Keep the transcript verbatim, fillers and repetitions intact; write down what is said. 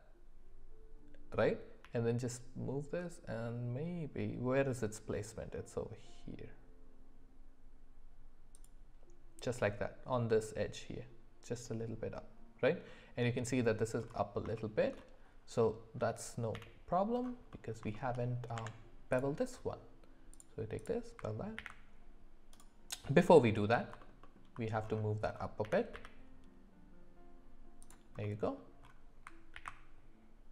right? And then just move this, and maybe, where is its placement? It's over here. Just like that, on this edge here, just a little bit up, right? And you can see that this is up a little bit. So that's no problem because we haven't uh, beveled this one. So we take this, bevel that. Before we do that, we have to move that up a bit. There you go.